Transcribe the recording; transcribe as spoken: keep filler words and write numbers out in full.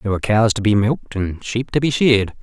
There were cows to be milked and sheep to be sheared.